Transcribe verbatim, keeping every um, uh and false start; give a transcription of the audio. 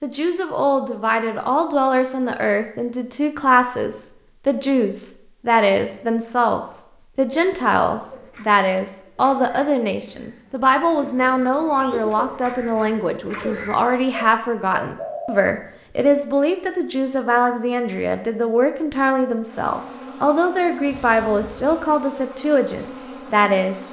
The Jews of old divided all dwellers on the earth into two classes, the Jews, that is, themselves, the Gentiles, that is, all the other nations. The Bible was now no longer locked up in a language which was already half forgotten. However, it is believed that the Jews of Alexandria did the work entirely themselves. Although their Greek Bible is still called the Septuagint, that is,